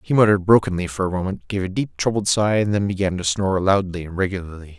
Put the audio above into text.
He muttered brokenly for a moment, gave a deep, troubled sigh, and then began to snore loudly and regularly.